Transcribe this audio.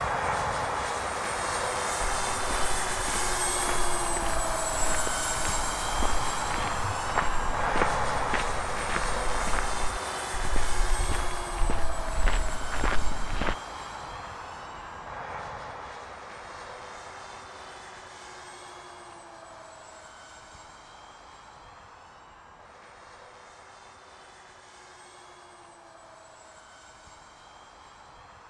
(no speech)